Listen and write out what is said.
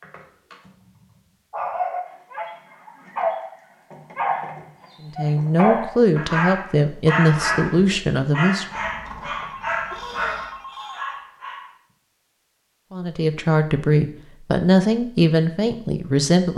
Contain no clue to help them in the solution of the mystery. Quantity of charred debris, but nothing even faintly resembling